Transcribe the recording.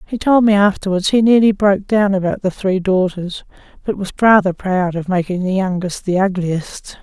He told me afterwards he nearly broke down about the 3 daughters, but was rather proud of making the youngest the ugliest.